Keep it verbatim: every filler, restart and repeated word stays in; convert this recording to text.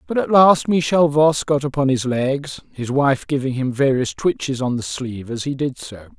But at last Michel Voss got upon his legs, his wife giving him various twitches on the sleeve as he did so.